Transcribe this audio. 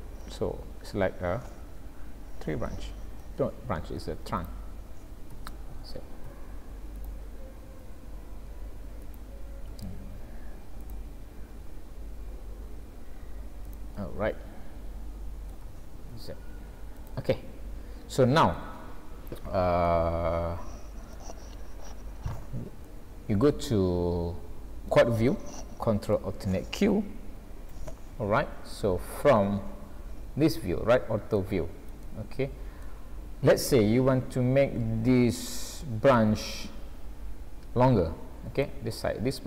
So it's like a tree branch. No, branch is a trunk. So all right. So, okay. So now you go to quad view, control alternate Q. All right. So from this view, right ortho view, okay, let's say you want to make this branch longer, okay, this side, this